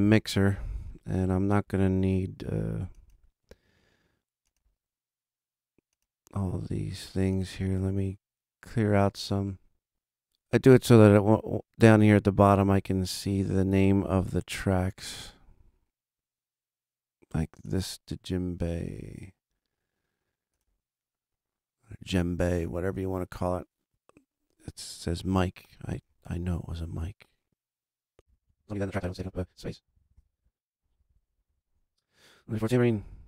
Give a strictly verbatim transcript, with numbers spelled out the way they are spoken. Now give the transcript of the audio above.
mixer, and I'm not gonna need uh, all these things here. Let me clear out some. I do it so that it won't, down here at the bottom I can see the name of the tracks, like this djembe, djembe, whatever you want to call it. It says mic. I I know it was a mic. Let me get the track. I don't take up a space. For tambourine.